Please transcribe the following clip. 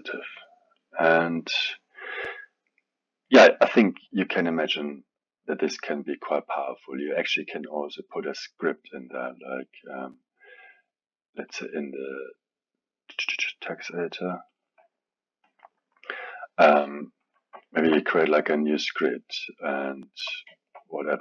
And yeah, I think you can imagine that this can be quite powerful. You actually can also put a script in there, like let's say in the text editor. Maybe you create like a new script and whatever.